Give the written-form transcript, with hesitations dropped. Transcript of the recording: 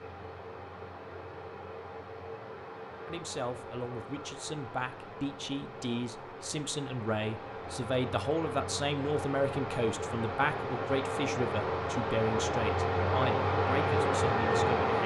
And himself, along with Richardson, Back, Beechey, Dees, Simpson and Ray, surveyed the whole of that same North American coast from the Back or Great Fish River to Bering Strait. Breakers were suddenly discovered